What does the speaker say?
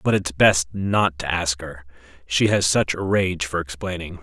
but it's best not to ask her. She has such a rage for explaining.